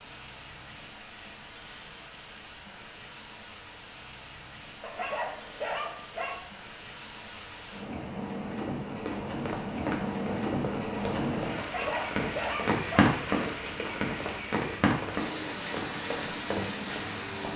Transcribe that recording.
(no speech)